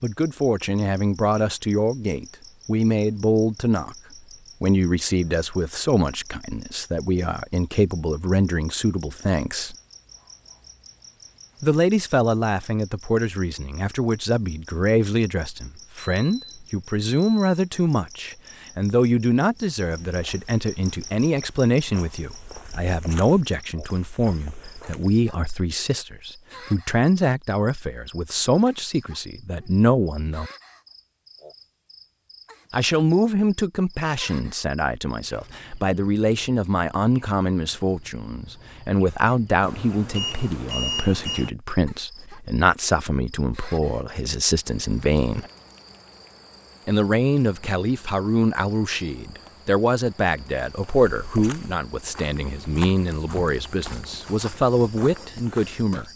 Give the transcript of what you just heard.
But good fortune having brought us to your gate, we made bold to knock, when you received us with so much kindness that we are incapable of rendering suitable thanks." The ladies fell a-laughing at the porter's reasoning, after which Zobeide gravely addressed him. "Friend, you presume rather too much, and though you do not deserve that I should enter into any explanation with you, I have no objection to inform you that we are 3 sisters, who transact our affairs with so much secrecy that no one knows." "I shall move him to compassion," said I to myself, "by the relation of my uncommon misfortunes, and without doubt he will take pity on a persecuted prince, and not suffer me to implore his assistance in vain." In the reign of Caliph Harun al-Rashid, there was at Baghdad a porter who, notwithstanding his mean and laborious business, was a fellow of wit and good humor.